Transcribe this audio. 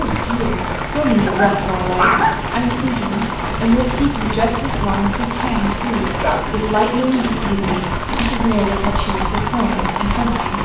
Dear, you'll need rest all right. I'm thinking, and we'll keep you just as long as we can, too. With lightning and evening, Mrs. Merideth had changed their plans, and her mind